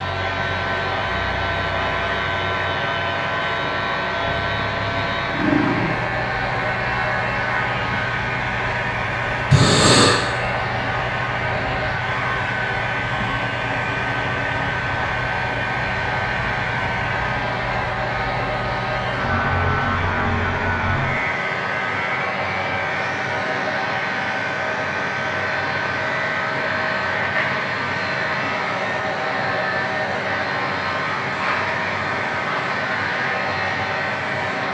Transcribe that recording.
(no speech)